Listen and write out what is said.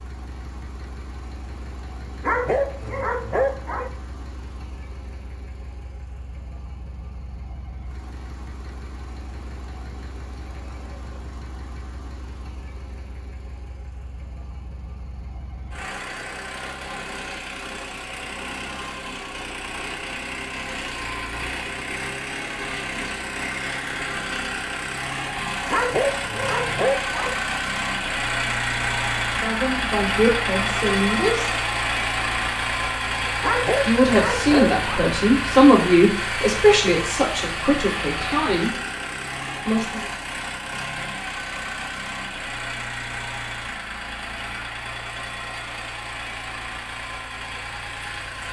You would have seen that person, some of you, especially at such a critical time, must have.